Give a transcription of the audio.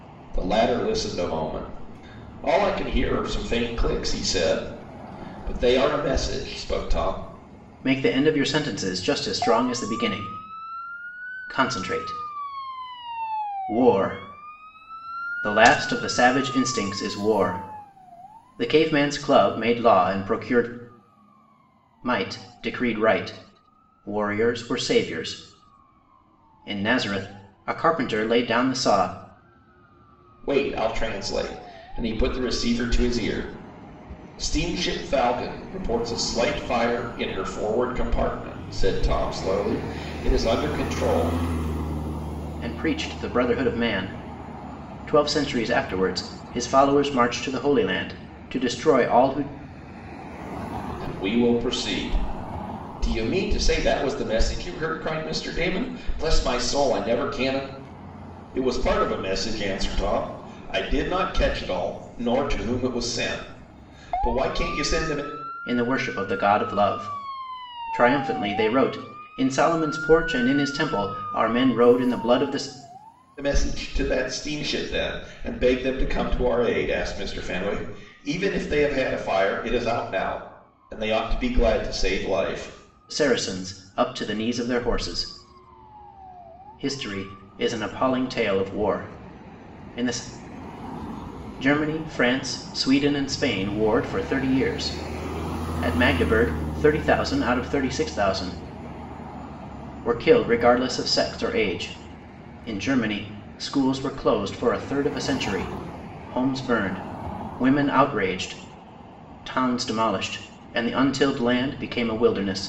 The latter listened a moment. "All I can hear are some faint clicks," he said. "But they are a message," spoke Top. "Make the end of your sentences just as strong as the beginning. Concentrate. War. The last of the savage instincts is war. The caveman's club made law and procured might, decreed right. Warriors were saviors. In Nazareth, a carpenter laid down the saw." "Wait, I'll translate," and he put the receiver to his ear. "Steamship Falcon reports a slight fire in her forward compartment," said Tom slowly. "It is under control." And preached the brotherhood of man. 12 centuries afterwards, his followers marched to the Holy Land to destroy all who... "And we will proceed." "Do you mean to say that was the message you heard?" cried Mr. Damon. "Bless my soul, I never can." "It was part of a message," answered Tom. "I did not catch it all, nor to whom it was sent. But why can't you send them in the worship of the God of love?" Triumphantly they wrote, "In Solomon's porch and in his temple our men rode in the blood of the message to that steamship then, and begged them to come to our aid," asked Mr. Fenwick. "Even if they have had a fire, it is out now, and they ought to be glad to save life." Saracens up to the knees of their horses. History is an appalling tale of war. In this, Germany, France, Sweden, and Spain warred for 30 years. At Magdeburg, 30,000 out of 36,000 were killed regardless of sex or age. In Germany, schools were closed for a third of a century, homes burned, women outraged, towns demolished, and the untilled land became a wilderness.